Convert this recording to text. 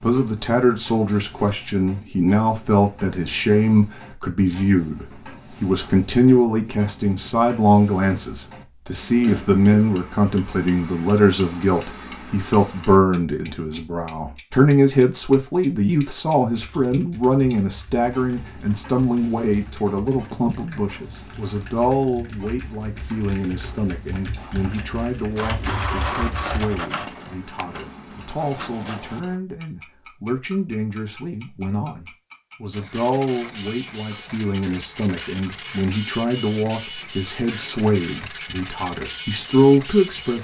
Because of the tattered soldier's question, he now felt that his shame could be viewed. He was continually casting sidelong glances to see if the men were contemplating the letters of guilt he felt burned into his brow. Turning his head swiftly, the youth saw his friend running in a staggering and stumbling way toward a little clump of bushes. There was a dull, weight-like feeling in his stomach, and when he tried to walk, his head swayed and tottered. The tall soldier turned and, lurching dangerously, went on. There was a dull, weight-like feeling in his stomach, and when he tried to walk, his head swayed and tottered. He strove to express